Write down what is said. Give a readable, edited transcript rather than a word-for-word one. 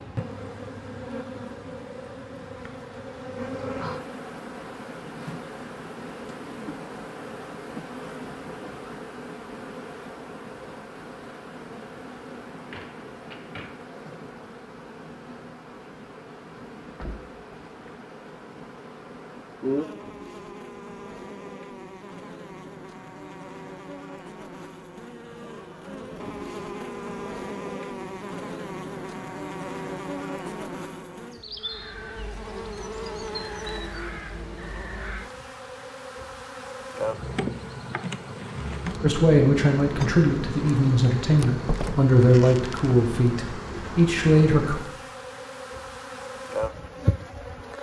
This way in which I might contribute to the evening's entertainment under their light, cool feet. Each laid her